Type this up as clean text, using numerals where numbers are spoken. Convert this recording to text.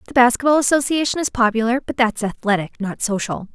The Basketball Association is popular, but that's athletic, not social.